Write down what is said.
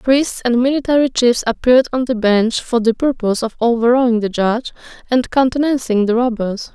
Priests and military chiefs appeared on the bench for the purpose of overawing the judge and countenancing the robbers.